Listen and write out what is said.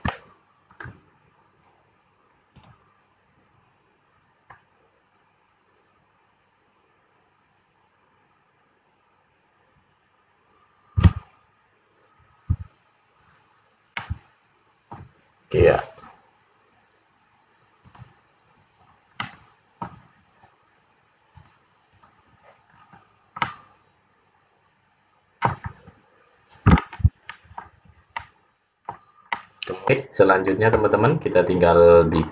Kìa. Selanjutnya teman-teman kita tinggal bikin